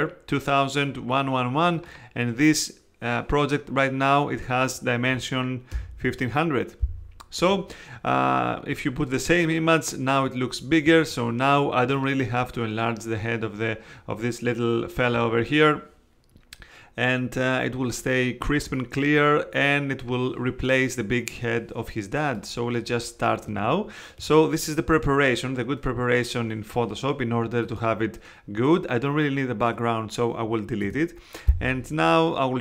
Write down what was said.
2000-111, and this project right now, it has dimension 1500. So if you put the same image, now it looks bigger, so now I don't really have to enlarge the head of this little fella over here, and it will stay crisp and clear, and it will replace the big head of his dad. So let's just start now. So this is the preparation, the good preparation in Photoshop in order to have it good. I don't really need the background, so I will delete it, and now I will